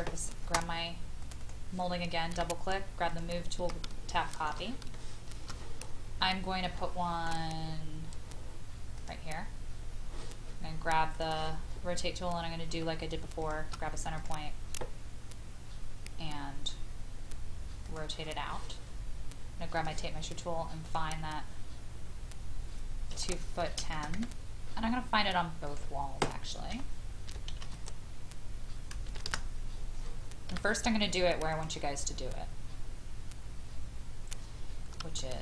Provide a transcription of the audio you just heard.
Just grab my molding again, double click, grab the move tool, tap copy. I'm going to put one right here. I'm going to grab the rotate tool and I'm going to do like I did before, grab a center point and rotate it out. I'm going to grab my tape measure tool and find that 2'10", and I'm going to find it on both walls actually. And first I'm going to do it where I want you guys to do it, which is